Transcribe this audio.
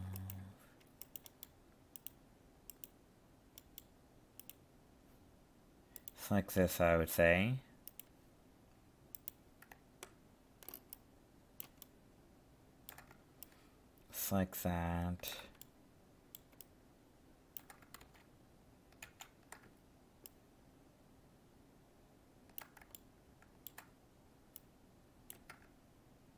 Like this, I would say. It's like that.